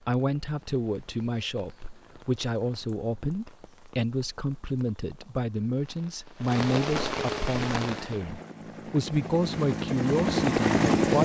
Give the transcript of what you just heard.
I went afterward to my shop, which I also opened, and was complimented by the merchants, my neighbors, upon my return, was because my curiosity had